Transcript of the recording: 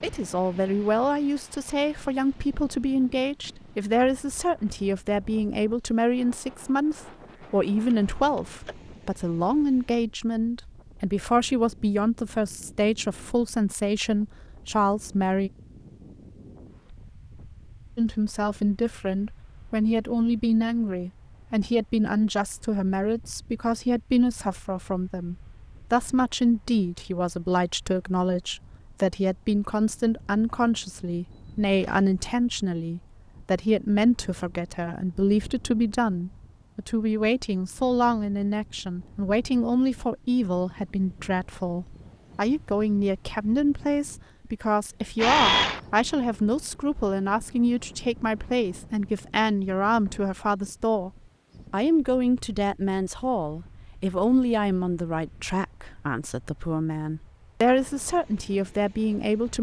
It is all very well, I used to say, for young people to be engaged, if there is a certainty of their being able to marry in 6 months, or even in 12. But a long engagement... And before she was beyond the first stage of full sensation, Charles married himself indifferent when he had only been angry, and he had been unjust to her merits because he had been a sufferer from them. Thus much indeed he was obliged to acknowledge, that he had been constant unconsciously, nay, unintentionally, that he had meant to forget her and believed it to be done. But to be waiting so long in inaction, and waiting only for evil, had been dreadful. Are you going near Camden Place? Because if you are, I shall have no scruple in asking you to take my place and give Anne your arm to her father's door. I am going to Dead Man's Hall, if only I am on the right track, answered the poor man. There is a certainty of their being able to